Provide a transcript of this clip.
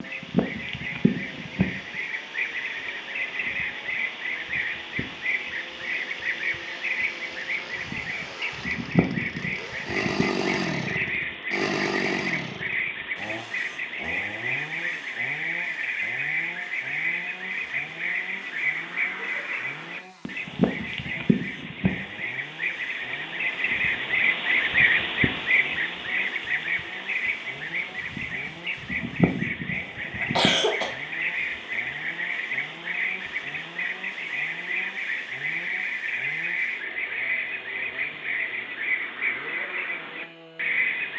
(no speech)